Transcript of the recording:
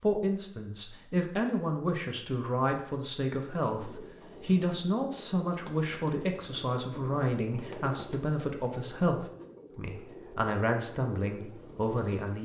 For instance, if anyone wishes to ride for the sake of health, he does not so much wish for the exercise of riding as the benefit of his health. And I ran stumbling over the uneven